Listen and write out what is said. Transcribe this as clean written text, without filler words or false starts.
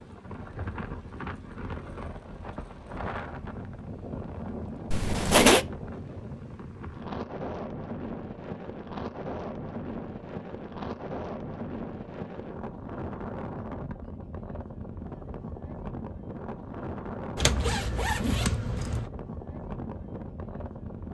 (no speech)